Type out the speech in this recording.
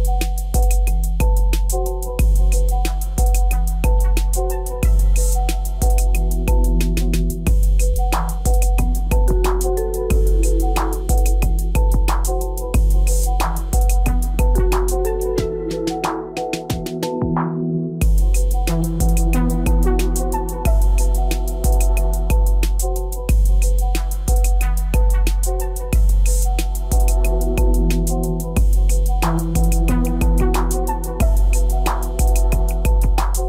(no speech)